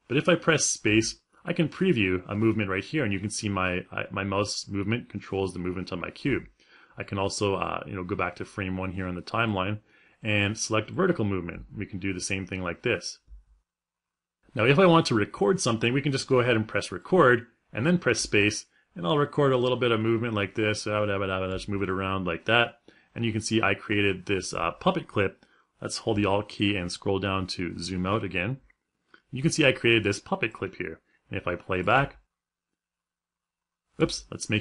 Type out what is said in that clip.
But if I press space, I can preview a movement right here, and you can see my mouse movement controls the movement on my cube. I can also go back to frame 1 here on the timeline and select vertical movement. We can do the same thing like this. Now if I want to record something, we can just go ahead and press record and then press space, and I'll record a little bit of movement like this. Just move it around like that, and you can see I created this puppet clip. Let's hold the Alt key and scroll down to zoom out again. You can see I created this puppet clip here. And if I play back, oops, let's make